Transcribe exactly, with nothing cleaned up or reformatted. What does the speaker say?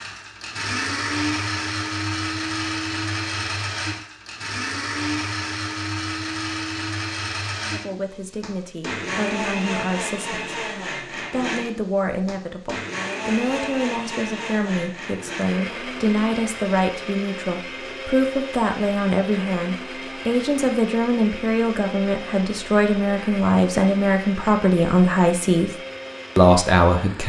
With his dignity, held high in assistance. That made the war inevitable. The military masters of Germany, he exclaimed, denied us the right to be neutral. Proof of that lay on every hand. Agents of the German imperial government had destroyed American lives and American property on the high seas. The last hour had